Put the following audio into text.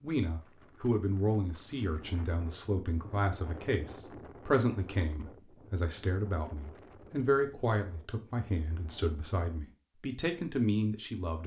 Weena, who had been rolling a sea urchin down the sloping glass of a case, presently came, as I stared about me, and very quietly took my hand and stood beside me. Be taken to mean that she loved